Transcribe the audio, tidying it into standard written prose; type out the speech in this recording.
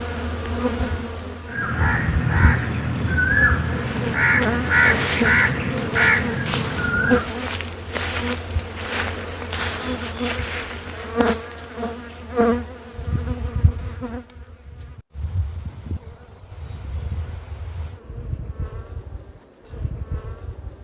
(no speech)